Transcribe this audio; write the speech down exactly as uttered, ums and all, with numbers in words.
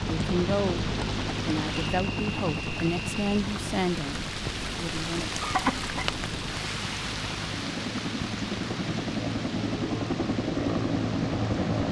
You can go, and I without thee hope, the next man you send him will be one of